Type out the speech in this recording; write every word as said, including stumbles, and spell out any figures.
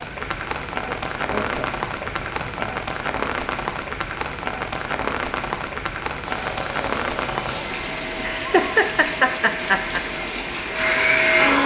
(no speech)